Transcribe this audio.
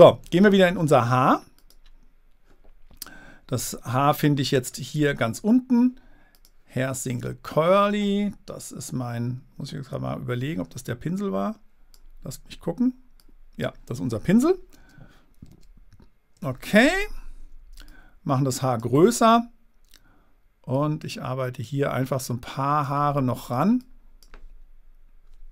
So, gehen wir wieder in unser Haar. Das Haar finde ich jetzt hier ganz unten. Hair Single Curly. Das ist mein, muss ich jetzt gerade mal überlegen, ob das der Pinsel war. Lasst mich gucken. Ja, das ist unser Pinsel. Okay. Machen das Haar größer. Und ich arbeite hier einfach so ein paar Haare noch ran.